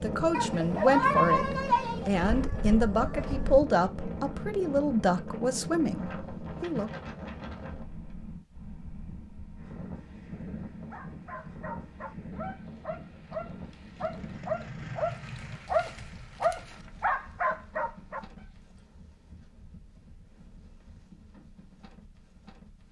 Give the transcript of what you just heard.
The coachman went for it, and in the bucket he pulled up, a pretty little duck was swimming. He looked.